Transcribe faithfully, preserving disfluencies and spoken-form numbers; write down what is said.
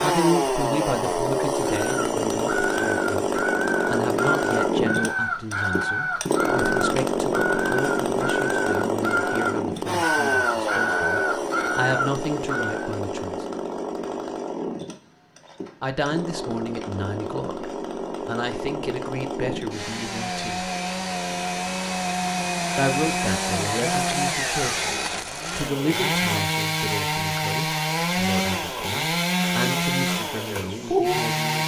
I believe by the focus today and have not yet general Acton's answer with respect to what the Pope would wish you to do when you appear on the first day of his birthday. I have nothing to write by the truth. I dined this morning at nine o'clock, and I think it agreed better with me than two. I wrote that day ready to Mister Churchill, to the living council that opened Close, Lord Abercorn, and to Mister Bernard,